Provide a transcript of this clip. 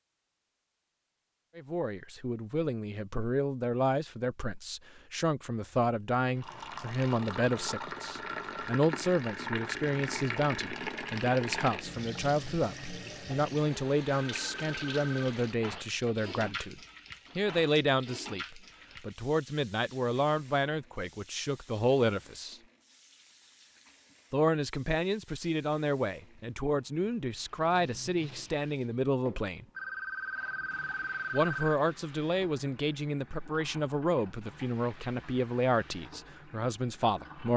Brave warriors who would willingly have periled their lives for their prince shrunk from the thought of dying for him on the bed of sickness, and old servants who had experienced his bounty and that of his house from their childhood up were not willing to lay down the scanty remnant of their days to show their gratitude. Here they lay down to sleep, but towards midnight were alarmed by an earthquake which shook the whole edifice. Thor and his companions proceeded on their way, and towards noon descried a city standing in the middle of a plain. One of her arts of delay was engaging in the preparation of a robe for the funeral canopy of Laertes, her husband's father.